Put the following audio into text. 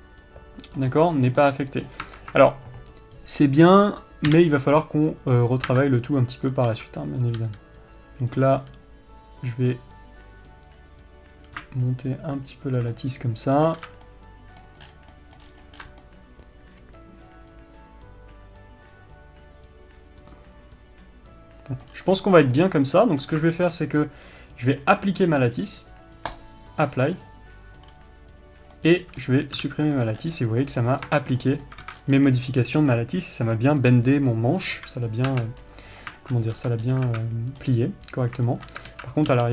D'accord, n'est pas affecté. Alors, c'est bien, mais il va falloir qu'on retravaille le tout un petit peu par la suite, hein, bien évidemment. Donc là, je vais monter un petit peu la lattice comme ça. Bon, je pense qu'on va être bien comme ça. Donc ce que je vais faire, c'est que je vais appliquer ma lattice, apply, et je vais supprimer ma lattice, et vous voyez que ça m'a appliqué mes modifications de ma lattice, et ça m'a bien bendé mon manche, ça l'a bien, comment dire, ça l'a bien plié correctement. Par contre, à l'arrière,